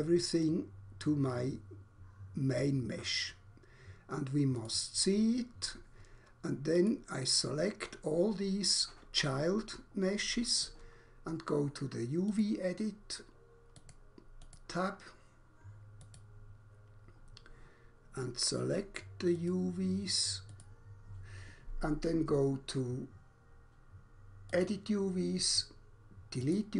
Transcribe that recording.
everything to my main mesh. And we must see it. And then I select all these child meshes and go to the UV Edit tab and select the UVs and then go to Edit UVs, delete